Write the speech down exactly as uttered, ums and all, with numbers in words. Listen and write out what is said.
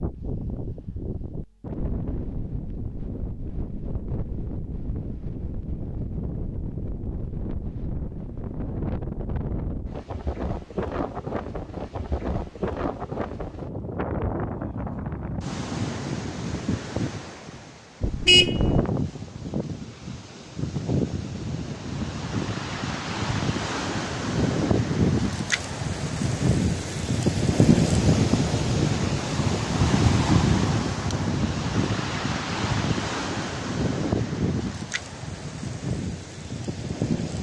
(no speech)